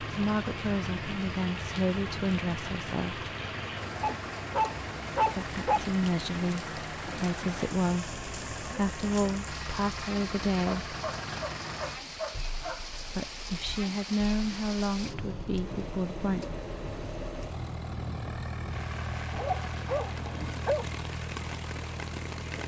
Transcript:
Margaret rose up and began slowly to undress herself. Perfecting leisurely, late as it was, after all, pass away the day. But if she had known how long it would be before the point